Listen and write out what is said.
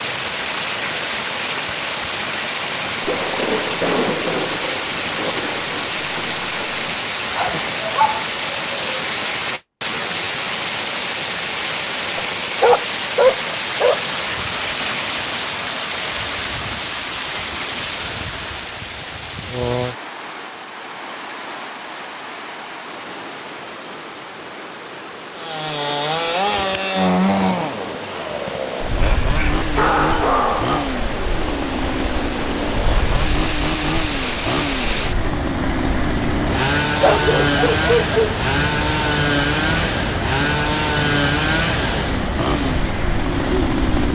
Oh,